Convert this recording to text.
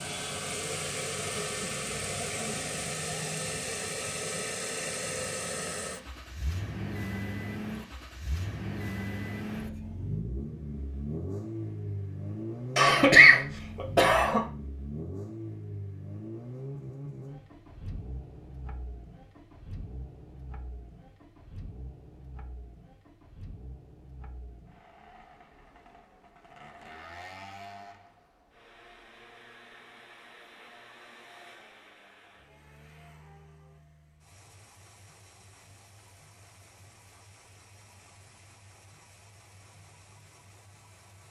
(no speech)